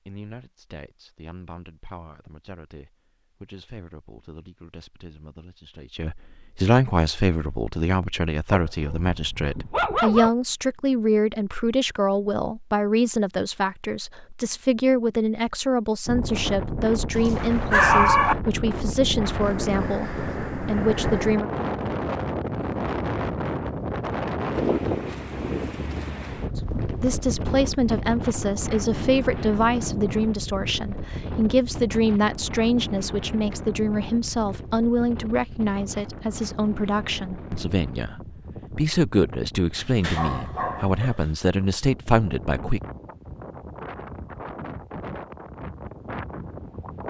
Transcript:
In the United States, the unbounded power of the majority, which is favorable to the legal despotism of the legislature, is likewise favorable to the arbitrary authority of the magistrate. A young, strictly reared, and prudish girl will, by reason of those factors, disfigure with an inexorable censorship those dream impulses which we physicians, for example, and which the dreamer... This displacement of emphasis is a favorite device of the dream distortion, and gives the dream that strangeness which makes the dreamer himself unwilling to recognize it as his own production. Sylvania, be so good as to explain to me how it happens that in a state founded by quick